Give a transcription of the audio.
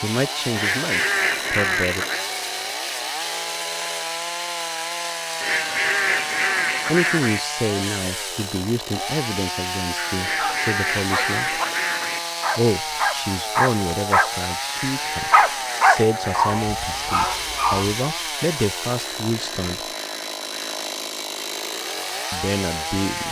He might change his mind. Poor David. Anything you say now will be used in evidence against you, said the policeman. Oh, she's on whatever side she can, said Sir Simon Cassidy. However, let the first will stand. Bernard did.